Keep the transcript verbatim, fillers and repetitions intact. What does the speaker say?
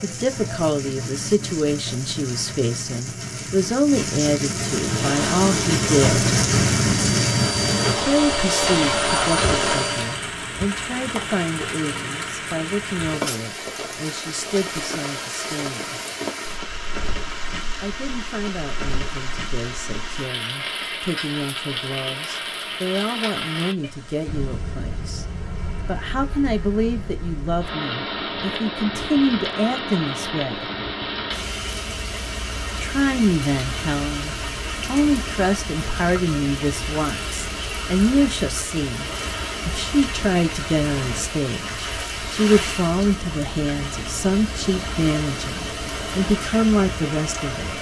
The difficulty of the situation she was facing was only added to by all he did. Carrie proceeded to get the paper and tried to find the agents by looking over it as she stood beside the stand. "I didn't find out anything today," said Carrie, taking off her gloves. "They all want money to get you a place. But how can I believe that you love me if you continue to act in this way? Try me then, Helen. Only trust in pardoning me this once, and you shall see." If she tried to get on the stage, she would fall into the hands of some cheap manager and become like the rest of them,